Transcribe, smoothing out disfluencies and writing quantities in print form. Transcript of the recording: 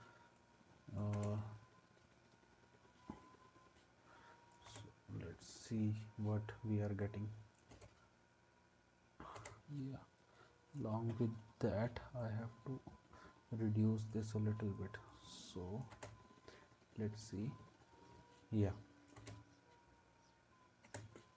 So let's see what we are getting. Yeah, along with that I have to reduce this a little bit. So let's see. Yeah,